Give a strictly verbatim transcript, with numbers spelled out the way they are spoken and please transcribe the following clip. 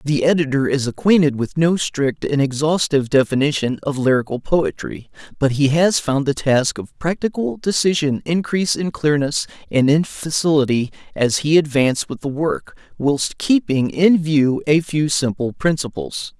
The editor is acquainted with no strict and exhaustive definition of lyrical poetry, but he has found the task of practical decision increase in clearness and in facility as he advanced with the work, whilst keeping in view a few simple principles.